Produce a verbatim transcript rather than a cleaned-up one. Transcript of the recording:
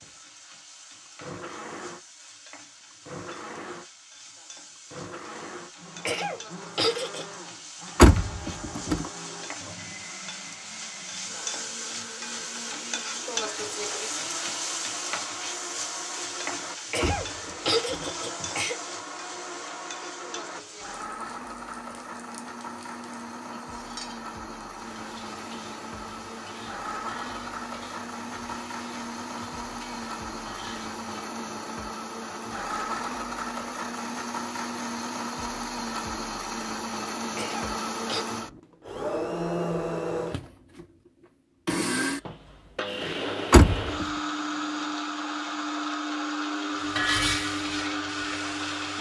(no speech)